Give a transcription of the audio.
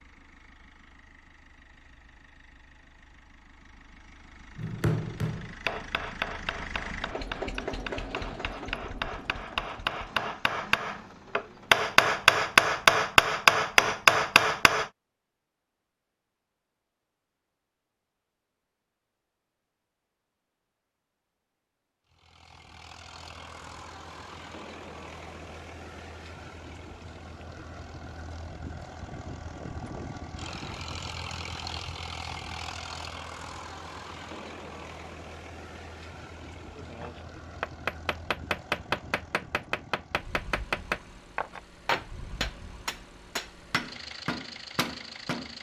(no speech)